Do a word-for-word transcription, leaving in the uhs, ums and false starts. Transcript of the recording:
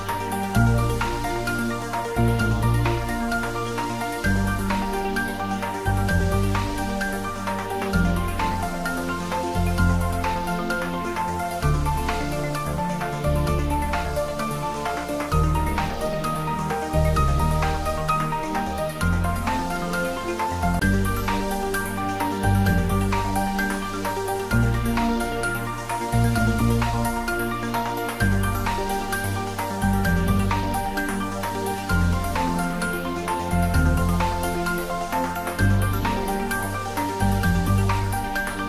(no speech)